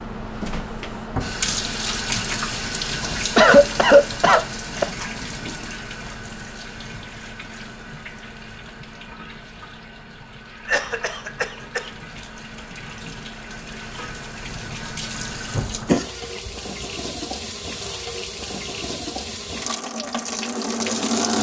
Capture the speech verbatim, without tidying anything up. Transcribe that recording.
(no speech)